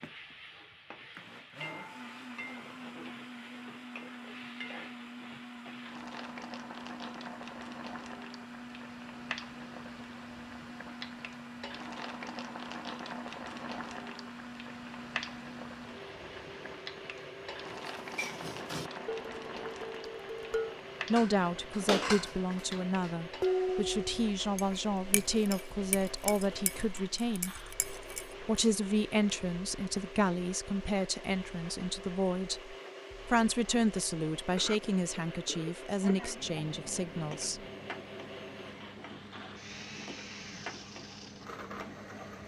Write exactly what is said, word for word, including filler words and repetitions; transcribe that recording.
No doubt, Cosette did belong to another, but should he, Jean Valjean, retain of Cosette all that he could retain? What is re-entrance into the galleys compared to entrance into the void? Franz returned the salute by shaking his handkerchief as an exchange of signals.